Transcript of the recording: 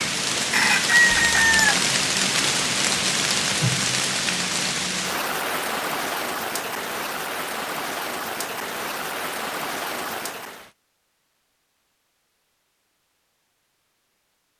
(no speech)